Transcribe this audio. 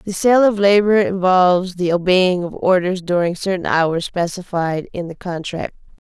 The sale of labor involves the obeying of orders during certain hours specified in the contract.